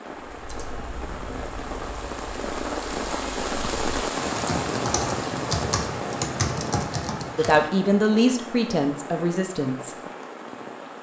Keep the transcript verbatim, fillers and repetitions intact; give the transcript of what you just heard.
without even the least pretense of resistance.